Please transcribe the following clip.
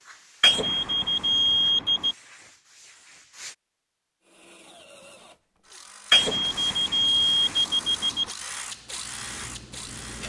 (no speech)